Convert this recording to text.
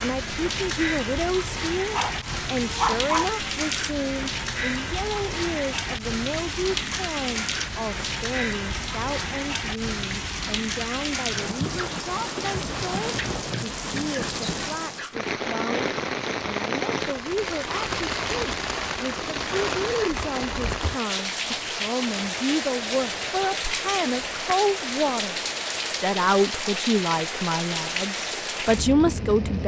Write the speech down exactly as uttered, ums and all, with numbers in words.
and I peeked into the widow's sphere, and sure enough was seen the yellow ears of the mildewed corn, all standing stout and green, and down by the weaver's shop I stood to see if the flax was grown, and I met the weaver at his gate with the big news on his tongue: to come and do the work for a pan of cold water. "Set out which you like, my lads, but you must go to bed.